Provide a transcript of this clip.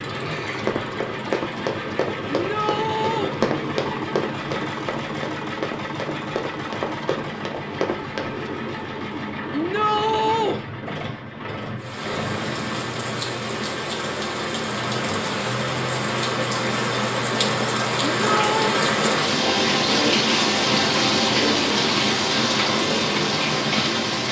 No!